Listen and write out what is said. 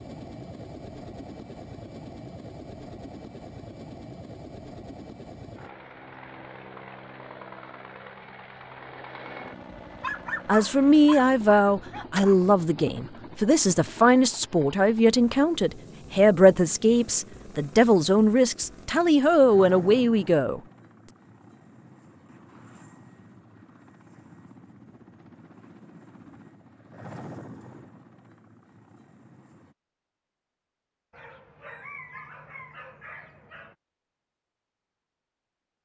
As for me, I vow, I love the game, for this is the finest sport I have yet encountered. Hairbreadth escapes, the devil's own risks, tally-ho, and away we go.